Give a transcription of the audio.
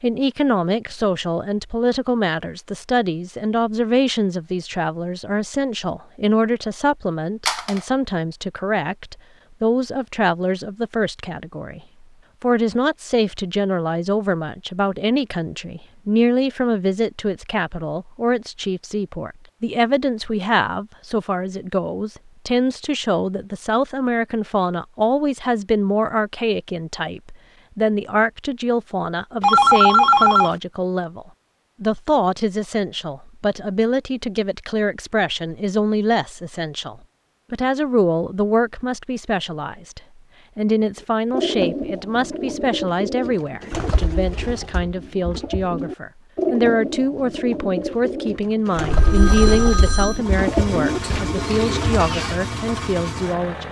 In economic, social, and political matters, the studies and observations of these travelers are essential in order to supplement, and sometimes to correct, those of travelers of the first category. For it is not safe to generalize overmuch about any country, merely from a visit to its capital or its chief seaport. The evidence we have, so far as it goes, tends to show that the South American fauna always has been more archaic in type than the Arctogaeal fauna of the same chronological level. The thought is essential, but ability to give it clear expression is only less essential. But as a rule, the work must be specialized, and in its final shape it must be specialized everywhere, an adventurous kind of field geographer. And there are 2 or 3 points worth keeping in mind in dealing with the South American work of the field geographer and field zoologist.